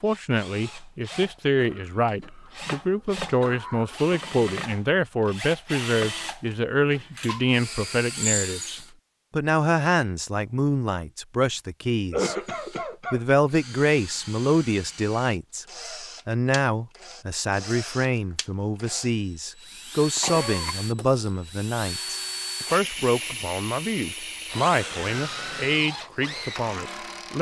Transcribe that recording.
Fortunately, if this theory is right, the group of stories most fully quoted and therefore best preserved is the early Judean prophetic narratives. But now her hands like moonlight brush the keys, with velvet grace, melodious delight. And now, a sad refrain from overseas goes sobbing on the bosom of the night. First broke upon my view, my coyness, age creeps upon it.